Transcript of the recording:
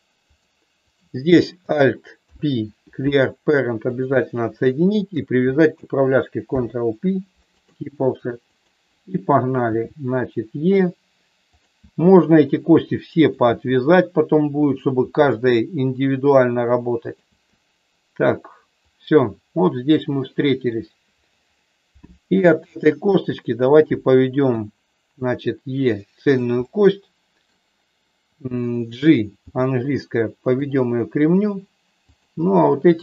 Здесь Alt-P, Clear Parent обязательно отсоединить и привязать к управляшке Ctrl-P, Keep Offset. И погнали. Значит, E. Можно эти кости все поотвязать, потом будет, чтобы каждая индивидуально работать. Так, все. Вот здесь мы встретились. И от этой косточки давайте поведем, значит, E цельную кость. G английская, поведем ее к ремню. Ну а вот эти